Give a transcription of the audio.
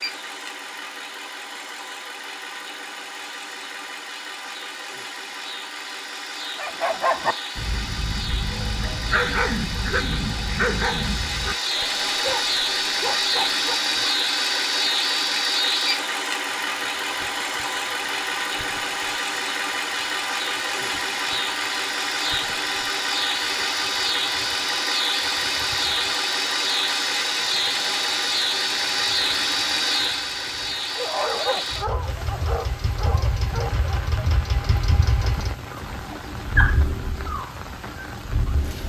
(no speech)